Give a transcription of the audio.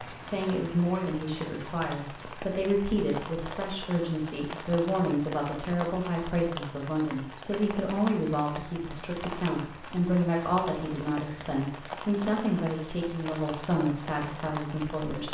saying it was more than he should require, but they repeated, with fresh urgency, their warnings about the terrible high prices of London, till he could only resolve to keep a strict account, and bring back all that he did not expend, since nothing but his taking the whole sum would satisfy his employers.